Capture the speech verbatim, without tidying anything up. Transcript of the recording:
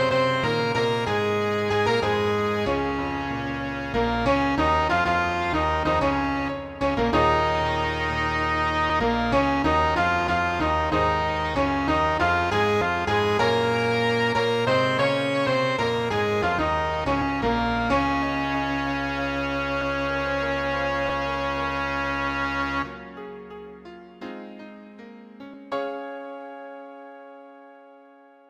(no speech)